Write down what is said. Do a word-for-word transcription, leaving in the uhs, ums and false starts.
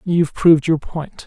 You've proved your point.